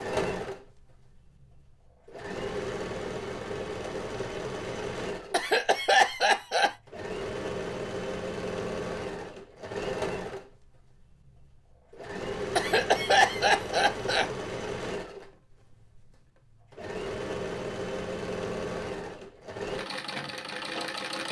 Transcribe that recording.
(no speech)